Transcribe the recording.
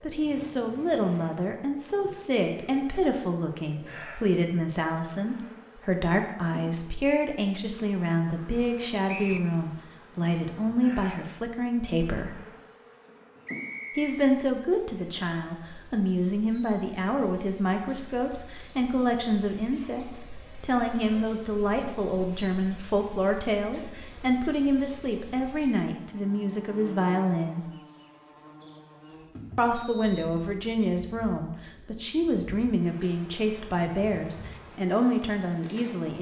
"But he is so little, mother, and so sick and pitiful looking," pleaded Miss Allison. Her dark eyes peered anxiously around the big, shadowy room, lighted only by her flickering taper. "He has been so good to the child, amusing him by the hour with his microscopes and collections of insects, telling him those delightful old German folklore tales, and putting him to sleep every night to the music of his violin." Across the window of Virginia's room, but she was dreaming of being chased by bears, and only turned uneasily